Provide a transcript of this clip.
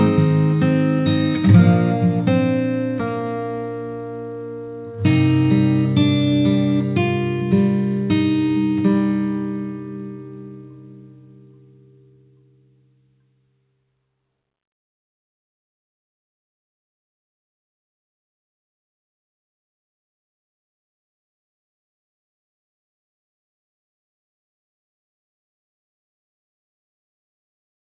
(no speech)